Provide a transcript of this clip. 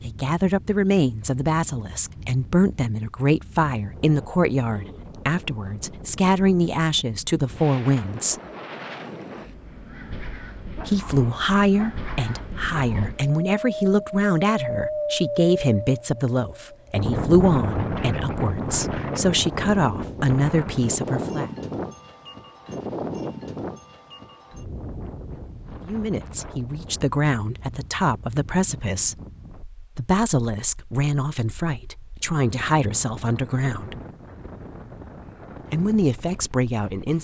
They gathered up the remains of the basilisk and burnt them in a great fire in the courtyard, afterwards scattering the ashes to the four winds. He flew higher and higher, and whenever he looked round at her, she gave him bits of the loaf, and he flew on and upwards. So she cut off another piece of her flesh. In a few minutes he reached the ground at the top of the precipice. The basilisk ran off in fright, trying to hide herself underground. And when the effects break out in